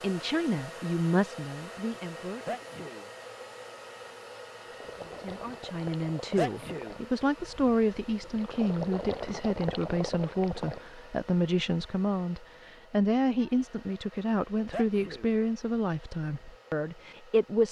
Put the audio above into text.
In China, you must know the Emperor are Chinamen too. It was like the story of the Eastern king who dipped his head into a basin of water at the magician's command, and ere he instantly took it out, went through the experience of a lifetime. It was